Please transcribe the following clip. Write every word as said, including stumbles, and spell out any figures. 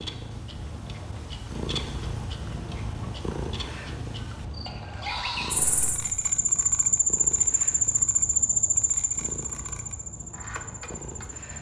(no speech)